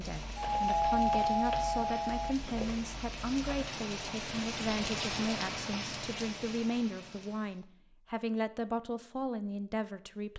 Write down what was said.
deck, and upon getting up saw that my companions had ungratefully taken advantage of my absence to drink the remainder of the wine, having let the bottle fall in the endeavour to replace